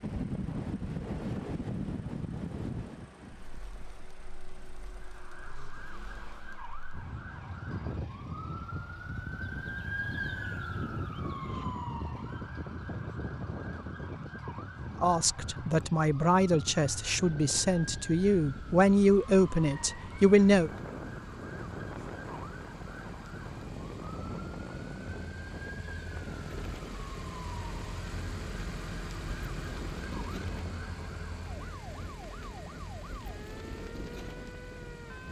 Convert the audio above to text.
Asked that my bridal chest should be sent to you. When you open it, you will know.